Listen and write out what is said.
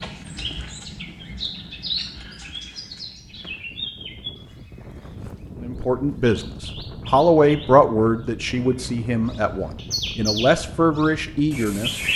Important business. Holloway brought word that she would see him at 1. In a less feverish eagerness